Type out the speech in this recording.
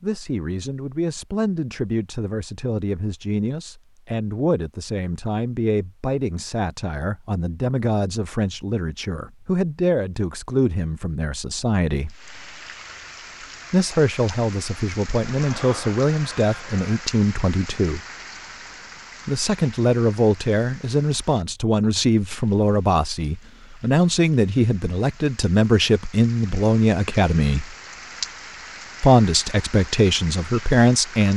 This, he reasoned, would be a splendid tribute to the versatility of his genius, and would at the same time be a biting satire on the demigods of French literature, who had dared to exclude him from their society. Miss Herschel held this official appointment until Sir William's death in 1822. The second letter of Voltaire is in response to one received from Laura Bassi, announcing that he had been elected to membership in the Bologna Academy. Fondest expectations of her parents and